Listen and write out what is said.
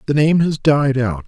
The name has died out,